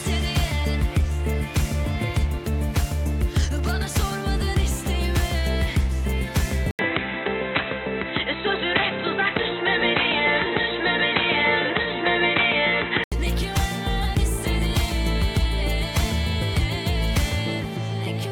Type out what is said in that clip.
(no speech)